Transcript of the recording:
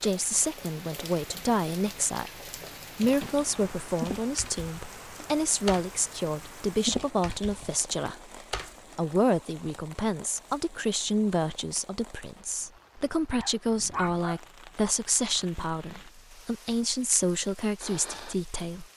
James II went away to die in exile. Miracles were performed on his tomb, and his relics cured the Bishop of Autun of fistula, a worthy recompense of the Christian virtues of the prince. The comprachicos are like the succession powder, an ancient social characteristic detail.